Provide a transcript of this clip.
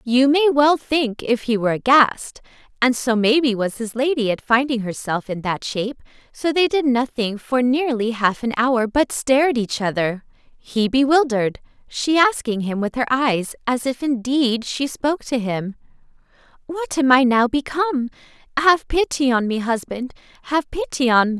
You may well think if he were aghast, and so maybe was his lady at finding herself in that shape, so they did nothing for nearly half an hour but stare at each other. He bewildered, she asking him with her eyes, as if indeed she spoke to him. "What am I now become? Have pity on me, husband, have pity on